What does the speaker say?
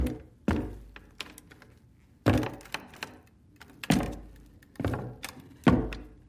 (no speech)